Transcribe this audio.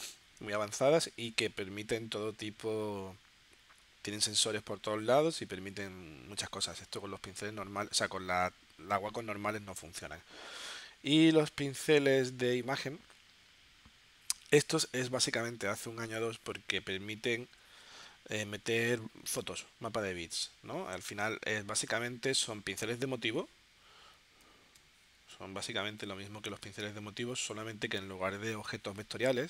muy avanzadas y que permiten todo tipo, tienen sensores por todos lados y permiten muchas cosas. Esto con los pinceles normales, o sea, con las Wacom normales no funcionan. Y los pinceles de imagen, estos es básicamente hace un año o dos porque permiten meter fotos, mapa de bits, ¿no? Al final básicamente son pinceles de motivo, son básicamente lo mismo que los pinceles de motivos, solamente que en lugar de objetos vectoriales